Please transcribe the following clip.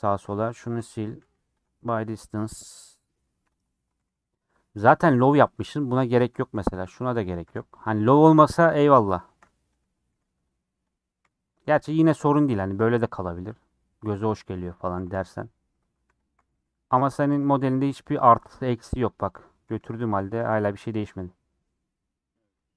sağa sola. Şunu sil. By distance. Zaten low yapmışsın. Buna gerek yok mesela. Şuna da gerek yok. Hani low olmasa eyvallah. Gerçi yine sorun değil. Hani böyle de kalabilir. Göze hoş geliyor falan dersen. Ama senin modelinde hiçbir artı eksi yok bak. Götürdüğüm halde hala bir şey değişmedi.